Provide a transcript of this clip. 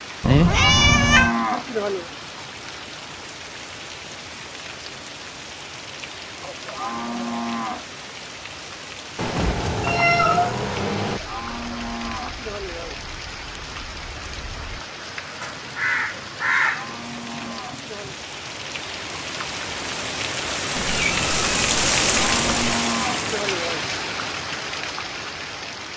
(no speech)